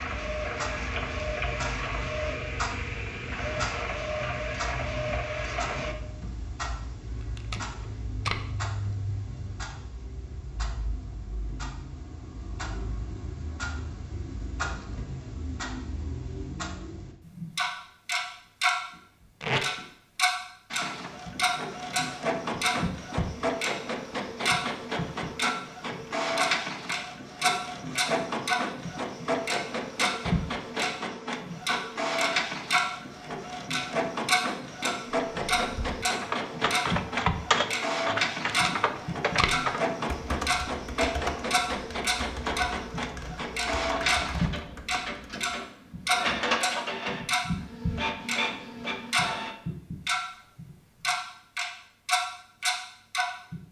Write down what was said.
(no speech)